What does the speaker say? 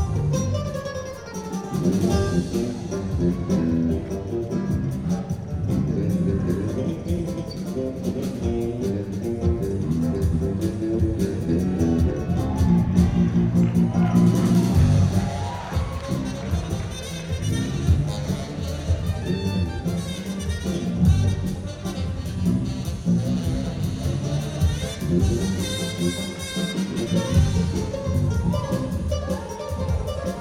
(no speech)